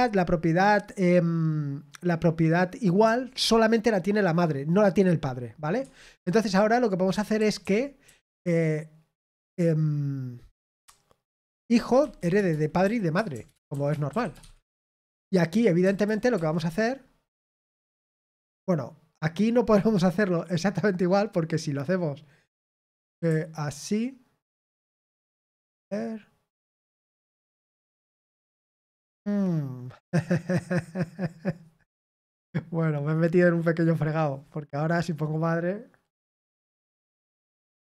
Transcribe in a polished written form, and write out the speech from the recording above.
la propiedad igual solamente la tiene la madre, no la tiene el padre, ¿vale? Entonces ahora lo que vamos a hacer es que hijo herede de padre y de madre, como es normal. Y aquí, evidentemente, lo que vamos a hacer... Bueno, aquí no podemos hacerlo exactamente igual, porque si lo hacemos así... Bueno, me he metido en un pequeño fregado, porque ahora si pongo madre...